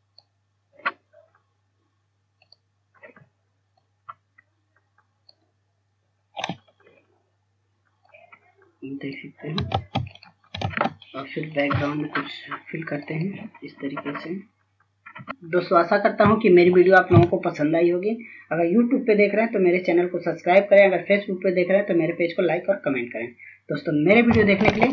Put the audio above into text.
देख सकते हैं। और फिर बैकग्राउंड में कुछ फिल करते हैं इस तरीके से। दोस्तों आशा करता हूं कि मेरी वीडियो आप लोगों को पसंद आई होगी। अगर YouTube पे देख रहे हैं तो मेरे चैनल को सब्सक्राइब करें, अगर Facebook पे देख रहे हैं तो मेरे पेज को लाइक और कमेंट करें। दोस्तों मेरे वीडियो देखने के लिए